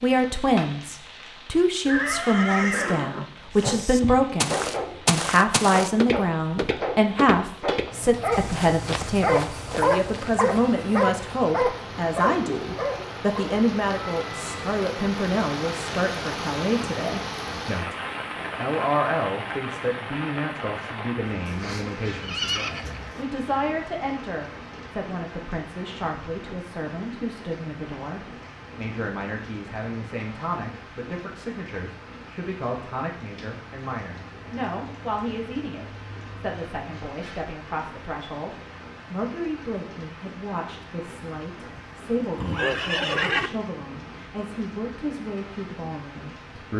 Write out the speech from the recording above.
We are twins, 2 shoots from one stem, which has been broken, and half lies in the ground, and half sits at the head of this table. Surely at the present moment you must hope, as I do, that the enigmatical Scarlet Pimpernel will start for Calais today. No. LRL thinks that B Natural should be the name on the notation suggested. We desire to enter, said one of the princes sharply to a servant who stood near the door. Major and minor keys having the same tonic, but different signatures, should be called tonic major and minor. No, while he is eating it, said the second boy, stepping across the threshold. Marguerite Blakeney had watched this slight, sable-haired Chauvelin as he worked his way through the ballroom.